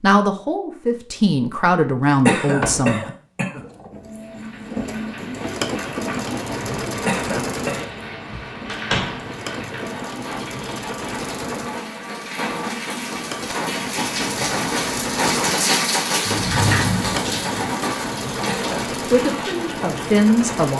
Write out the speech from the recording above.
Now the whole 15 crowded around the old Sonia. With a pinch of Finn's